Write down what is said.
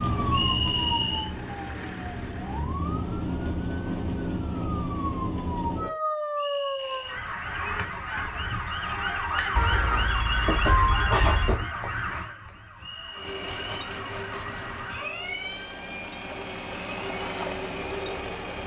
(no speech)